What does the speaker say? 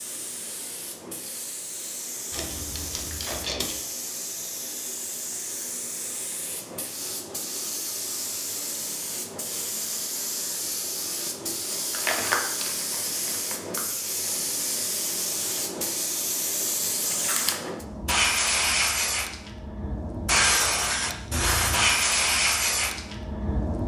(no speech)